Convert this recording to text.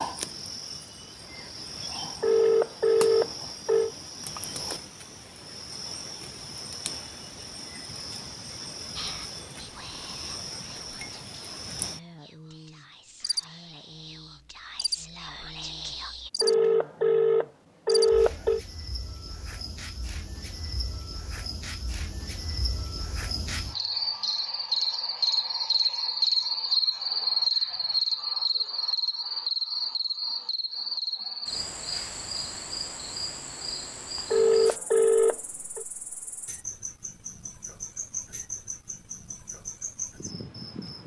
(no speech)